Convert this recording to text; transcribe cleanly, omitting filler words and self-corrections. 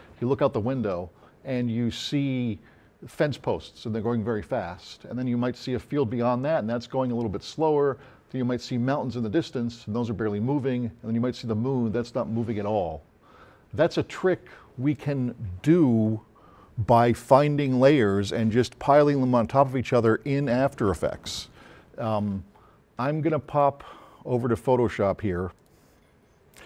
You look out the window and you see fence posts and they're going very fast. And then you might see a field beyond that and that's going a little bit slower. Then you might see mountains in the distance and those are barely moving. And then you might see the moon, that's not moving at all. That's a trick we can do by finding layers and just piling them on top of each other in After Effects. I'm going to pop over to Photoshop here.